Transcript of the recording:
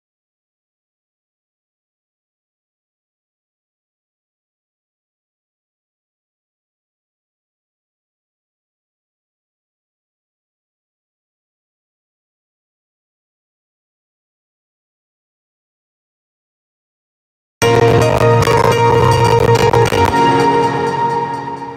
(no speech)